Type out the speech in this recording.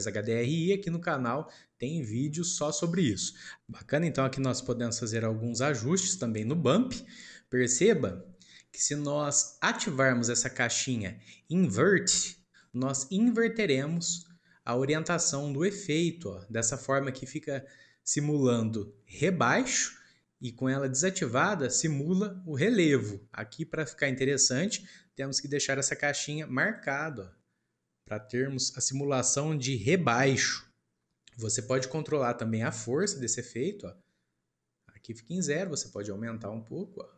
HDRI, aqui no canal tem vídeo só sobre isso. Bacana, então aqui nós podemos fazer alguns ajustes também no bump. Perceba que se nós ativarmos essa caixinha Invert, nós inverteremos a orientação do efeito, ó, dessa forma que fica simulando rebaixo e com ela desativada simula o relevo. Aqui, para ficar interessante, temos que deixar essa caixinha marcada para termos a simulação de rebaixo. Você pode controlar também a força desse efeito. Ó. Aqui fica em 0, você pode aumentar um pouco. Ó.